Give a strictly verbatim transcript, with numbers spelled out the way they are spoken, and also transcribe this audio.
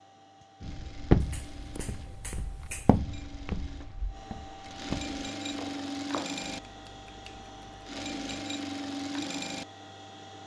(no speech)